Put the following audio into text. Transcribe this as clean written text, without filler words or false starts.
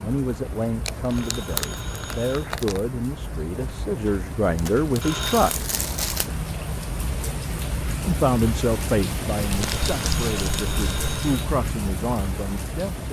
When he was at length come to the village, there stood in the street a scissors grinder with his truck. He found himself faced by an exasperated Richard, who, crossing his arms on his chest,